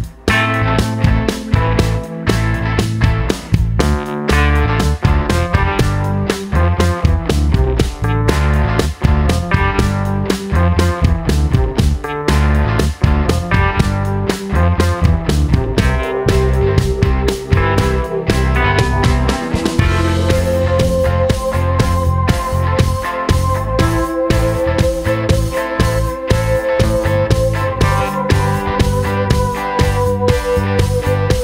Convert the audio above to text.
(no speech)